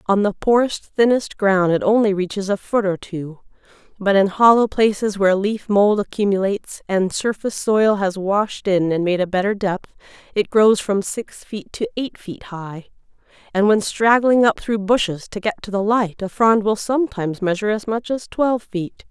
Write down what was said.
On the poorest, thinnest ground it only reaches a foot or two, but in hollow places where leaf mold accumulates and surface soil has washed in and made a better depth, it grows from 6 feet to 8 feet high. And when straggling up through bushes to get to the light, a frond will sometimes measure as much as 12 feet.